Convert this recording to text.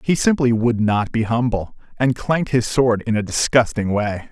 He simply would not be humble, and clanked his sword in a disgusting way.